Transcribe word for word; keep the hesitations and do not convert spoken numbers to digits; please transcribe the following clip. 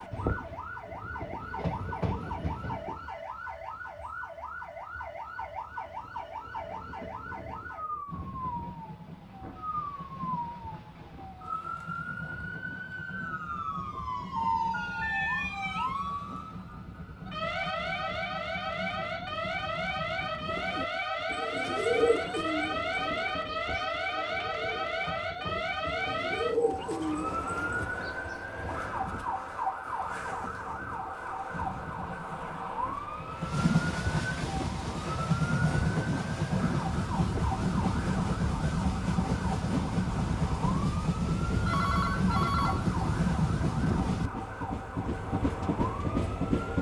(no speech)